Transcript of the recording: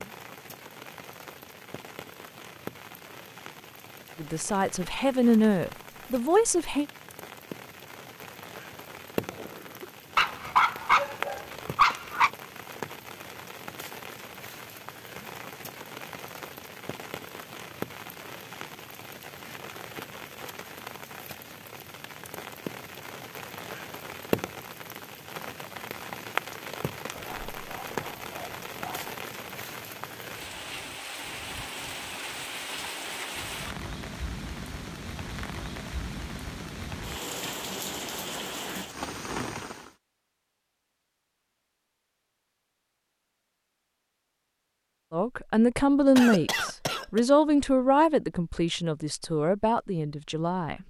With the sights of heaven and earth, the voice of and the Cumberland Lakes, resolving to arrive at the completion of this tour about the end of July.